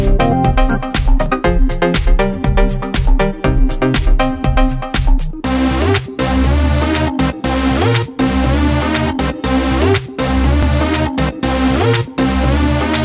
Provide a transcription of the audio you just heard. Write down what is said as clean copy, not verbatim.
(no speech)